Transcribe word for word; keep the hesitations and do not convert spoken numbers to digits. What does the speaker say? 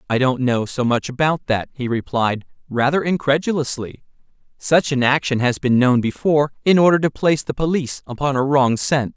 "I don't know so much about that," he replied, rather incredulously. Such an action has been known before in order to place the police upon a wrong scent.